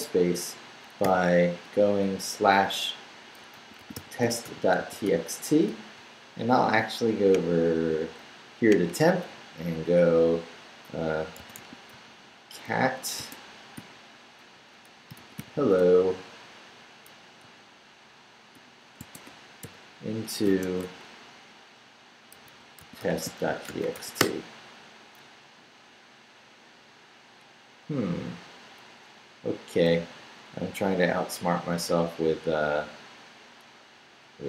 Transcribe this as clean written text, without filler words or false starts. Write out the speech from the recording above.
space by going /test.txt, and I'll actually go over here to temp and go cat hello into test.txt. Okay, I'm trying to outsmart myself with